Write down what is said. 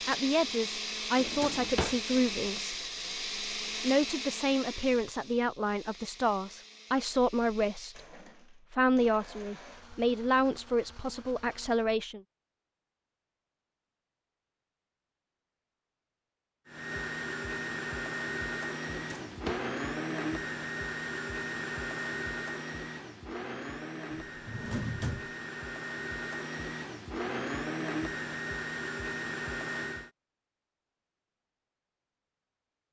At the edges, I thought I could see groovings. Noted the same appearance at the outline of the stars. I sought my wrist, found the artery, made allowance for its possible acceleration.